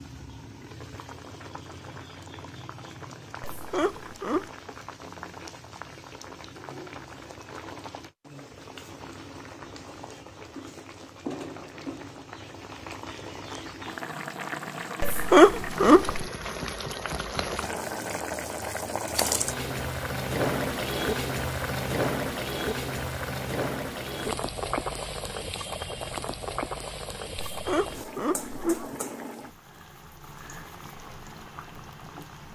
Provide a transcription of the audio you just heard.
(no speech)